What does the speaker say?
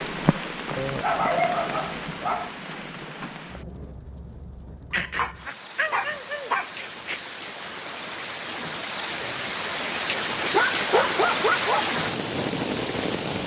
(no speech)